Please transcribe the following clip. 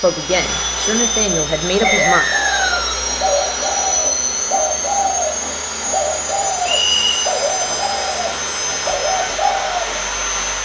spoke again. Sir Nathaniel had made up his mind.